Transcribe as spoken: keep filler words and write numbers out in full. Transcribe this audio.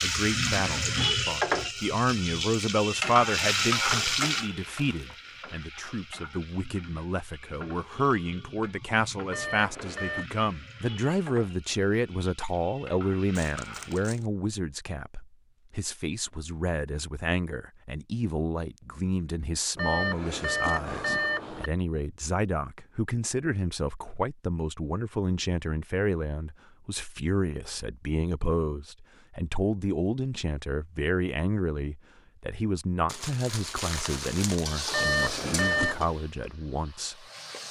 A great battle had been fought. The army of Rosabella's father had been completely defeated, and the troops of the wicked Malefica were hurrying toward the castle as fast as they could come. The driver of the chariot was a tall, elderly man, wearing a wizard's cap. His face was red as with anger, and evil light gleamed in his small, malicious eyes. At any rate, Zidoc, who considered himself quite the most wonderful enchanter in Fairyland, was furious at being opposed, and told the old enchanter, very angrily, that he was not to have his classes any more and must leave the college at once.